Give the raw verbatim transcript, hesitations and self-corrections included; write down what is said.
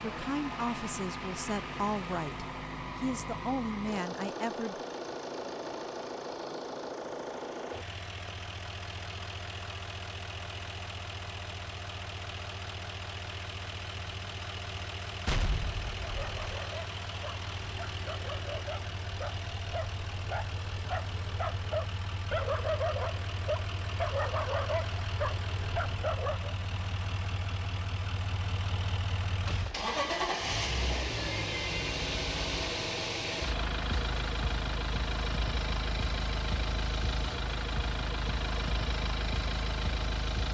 Your kind offices will set all right. He is the only man I ever